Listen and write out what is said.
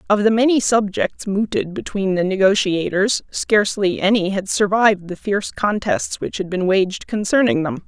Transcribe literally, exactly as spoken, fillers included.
Of the many subjects mooted between the negotiators, scarcely any had survived the fierce contests which had been waged concerning them.